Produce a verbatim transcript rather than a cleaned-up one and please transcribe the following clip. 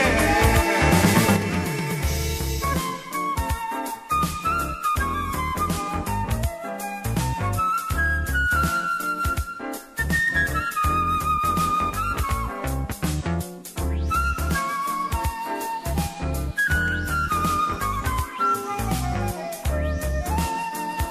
(no speech)